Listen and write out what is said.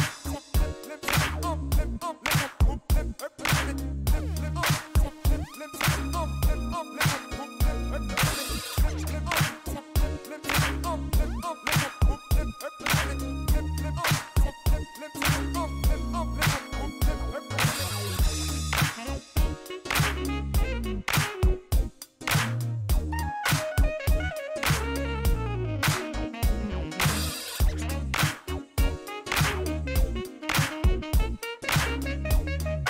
(no speech)